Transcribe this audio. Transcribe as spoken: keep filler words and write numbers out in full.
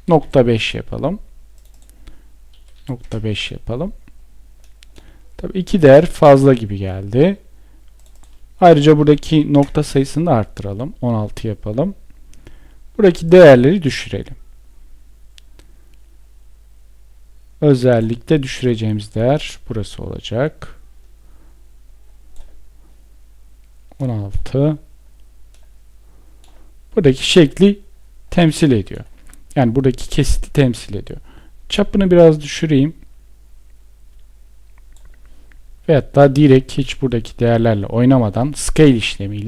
Nokta beş yapalım. Nokta beş yapalım. Tabii iki değer fazla gibi geldi. Ayrıca buradaki nokta sayısını da arttıralım. on altı yapalım. Buradaki değerleri düşürelim. Özellikle düşüreceğimiz değer burası olacak. on altı. Buradaki şekli temsil ediyor. Yani buradaki kesiti temsil ediyor. Çapını biraz düşüreyim. Ve hatta direkt hiç buradaki değerlerle oynamadan scale işlemiyle